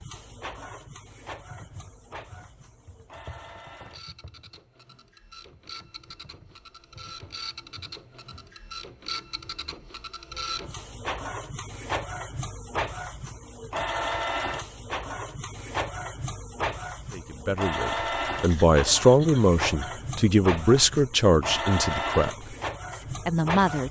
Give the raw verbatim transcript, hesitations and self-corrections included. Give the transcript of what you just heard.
Better weight and by a stronger motion to give a brisker charge into the crowd. And the mother